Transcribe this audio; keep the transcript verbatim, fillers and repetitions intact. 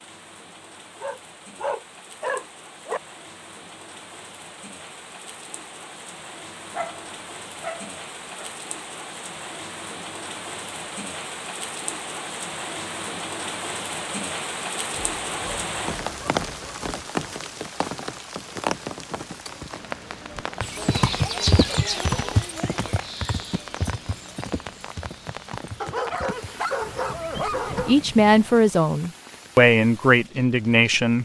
Each man for his own. Way in great indignation.